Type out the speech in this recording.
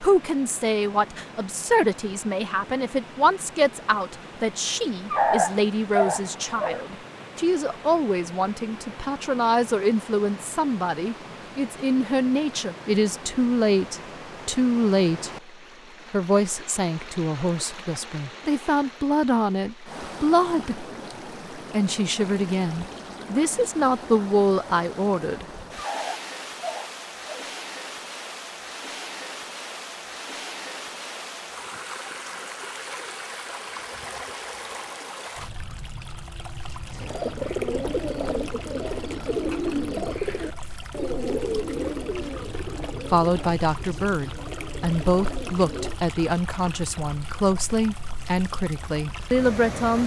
Who can say what absurdities may happen if it once gets out that she is Lady Rose's child? She is always wanting to patronize or influence somebody. It's in her nature. It is too late. Too late. Her voice sank to a hoarse whisper. They found blood on it. Blood! And she shivered again. This is not the wool I ordered. Followed by Dr. Bird, and both looked at the unconscious one closely and critically. Le Breton